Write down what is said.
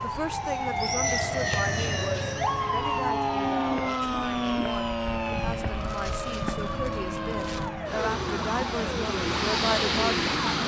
The first thing that was understood by me was very likely that all the time the one who has been in my seat so courteous been, that after divers modes, whereby the God